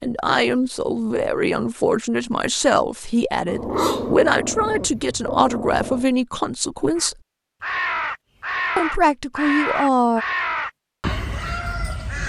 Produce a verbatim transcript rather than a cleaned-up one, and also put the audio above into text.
And I am so very unfortunate myself, he added, when I tried to get an autograph of any consequence. How practical you are.